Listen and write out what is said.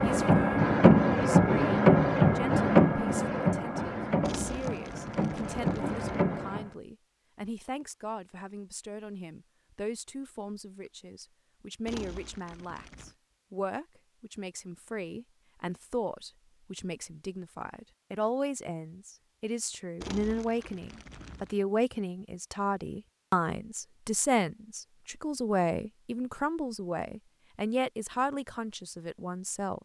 Peaceful, serene, gentle, peaceful, attentive, serious, content with little, kindly, and he thanks God for having bestowed on him those two forms of riches which many a rich man lacks: work, which makes him free, and thought, which makes him dignified. It always ends, it is true, in an awakening, but the awakening is tardy, declines, descends, trickles away, even crumbles away, and yet is hardly conscious of it oneself.